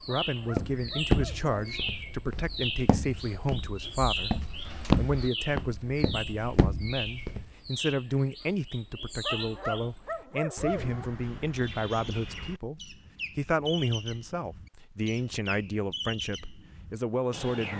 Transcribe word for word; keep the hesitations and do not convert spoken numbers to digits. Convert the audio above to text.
Robin was given into his charge to protect and take safely home to his father, and when the attack was made by the outlaw's men, instead of doing anything to protect the little fellow and save him from being injured by Robin Hood's people, he thought only of himself. The ancient ideal of friendship is a well-assorted